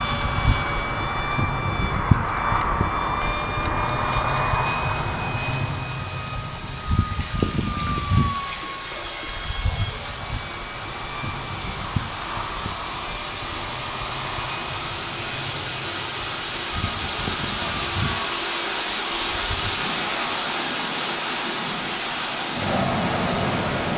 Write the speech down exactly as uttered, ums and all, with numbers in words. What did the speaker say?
(no speech)